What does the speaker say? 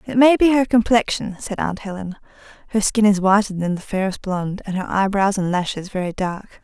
"It may be her complexion," said Aunt Helen. "Her skin is whiter than the fairest blonde, and her eyebrows and lashes very dark."